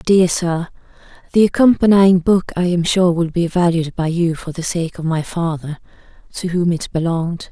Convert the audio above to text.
Dear Sir, the accompanying book I am sure will be valued by you for the sake of my father, to whom it belonged.